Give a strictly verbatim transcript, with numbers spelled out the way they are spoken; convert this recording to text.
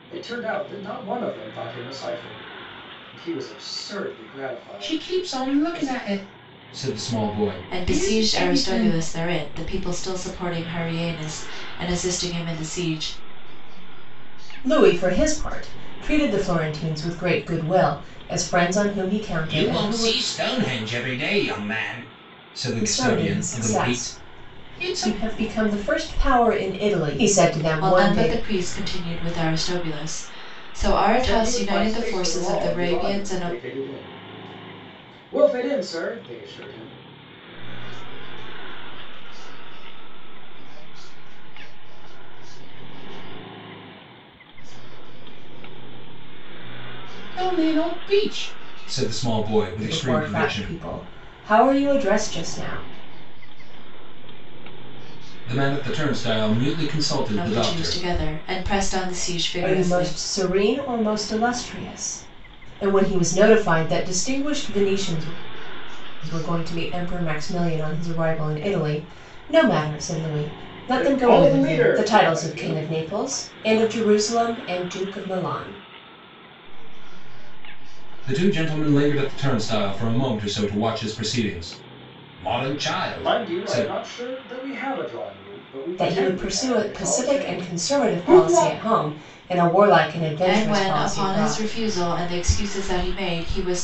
It turned out that not one of them thought him a cipher. And he was absurdly gratified. She keeps on looking at it, said the small boy. And besieged Aristobulus therein, the people still supporting Hyrcanus and assisting him in the siege. Louis, for his part, treated the Florentines with great goodwill, as friends on whom he counted. You won't see Stonehenge every day, young man, said the custodian of the Wheat. You have become the first power in Italy, he said to them well, one day. But the priest continued with Aristobulus. So Aretas united the forces of the Arabians and... We'll fit in, sir, they assured him. Only an old beach, said the small boy with extreme conviction. People. How are you addressed just now? The man at the turnstile mutely consulted the doctor. The Jews together and pressed on the siege vigorously. Are you most serene or most illustrious? And when he was notified that distinguished Venetians were going to meet Emperor Maximilian on his arrival in Italy, no matter, said Louis. Let them go with him. The titles of King of Naples, and of Jerusalem, and Duke of Milan. The two gentlemen lingered at the turnstile for a moment or so to watch his proceedings. Modern child, mind you, said, I'm not sure that we have a drawing room, but we that he would pursue a pacific and conservative policy at home, and a warlike and adventurous policy abroad. And when, upon his refusal and the excuses that he made, he was